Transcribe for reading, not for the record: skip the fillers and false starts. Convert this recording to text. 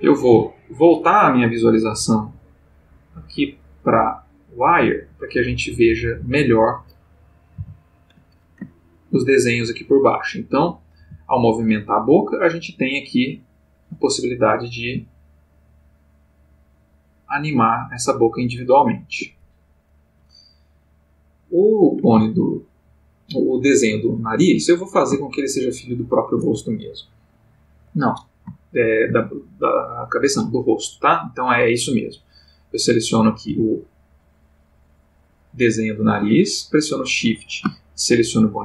Eu vou voltar a minha visualização aqui para Wire, para que a gente veja melhor os desenhos aqui por baixo. Então, ao movimentar a boca, a gente tem aqui a possibilidade de animar essa boca individualmente. O desenho do nariz, eu vou fazer com que ele seja filho do próprio rosto mesmo. Não, da cabeça não, do rosto, tá? Então é isso mesmo. Eu seleciono aqui o desenho do nariz, pressiono Shift, seleciono o